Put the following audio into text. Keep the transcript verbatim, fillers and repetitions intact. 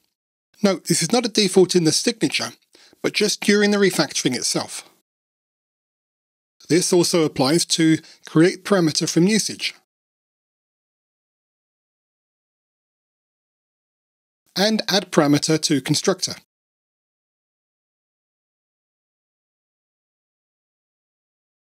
Note, this is not a default in the signature, but just during the refactoring itself. This also applies to create parameter from usage. And add parameter to constructor.